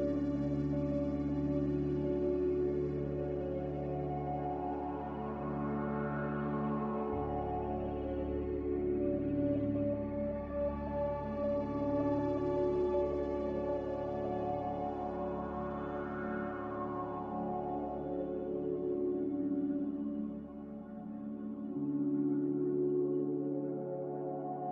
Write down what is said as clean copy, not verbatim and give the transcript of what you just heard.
(no speech)